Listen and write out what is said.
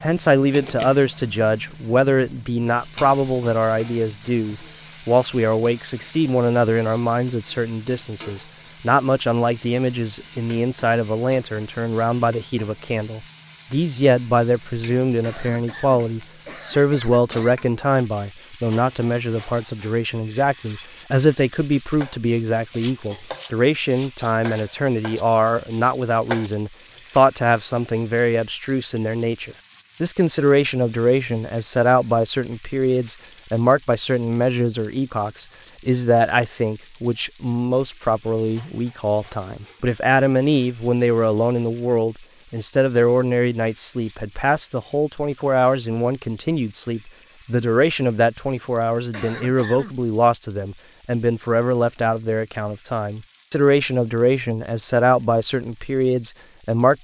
Hence I leave it to others to judge, whether it be not probable that our ideas do, whilst we are awake, succeed one another in our minds at certain distances, not much unlike the images in the inside of a lantern turned round by the heat of a candle. These yet, by their presumed and apparent equality, serve as well to reckon time by, though not to measure the parts of duration exactly, as if they could be proved to be exactly equal. Duration, time, and eternity are, not without reason, thought to have something very abstruse in their nature. This consideration of duration, as set out by certain periods and marked by certain measures or epochs, is that, I think, which most properly we call time. But if Adam and Eve, when they were alone in the world, instead of their ordinary night's sleep, had passed the whole 24 hours in one continued sleep, the duration of that 24 hours had been irrevocably lost to them, and been forever left out of their account of time. Consideration of duration, as set out by certain periods and marked